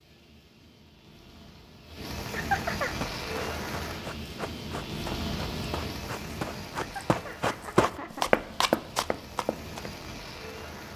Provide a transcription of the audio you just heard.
(no speech)